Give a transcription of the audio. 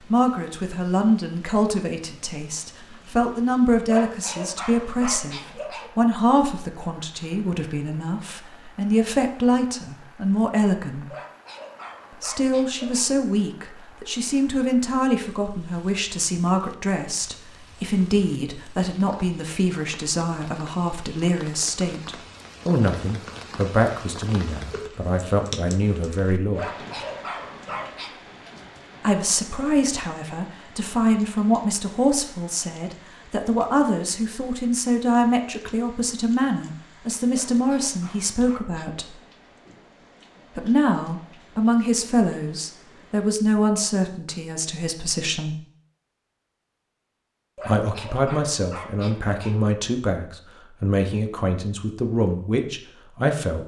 Margaret, with her London cultivated taste, felt the number of delicacies to be oppressive. 1/2 of the quantity would have been enough, and the effect lighter and more elegant. Still, she was so weak that she seemed to have entirely forgotten her wish to see Margaret dressed, if indeed that had not been the feverish desire of a half-delirious state. Oh, nothing. Her back was to me now, but I felt that I knew her very look. I was surprised, however, to find from what Mr. Horsfall said that there were others who thought in so diametrically opposite a manner as the Mr. Morrison he spoke about. But now, among his fellows, there was no uncertainty as to his position. I occupied myself in unpacking my 2 bags and making acquaintance with the room which, I felt,